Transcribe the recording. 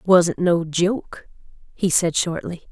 "Wasn't no joke," he said shortly.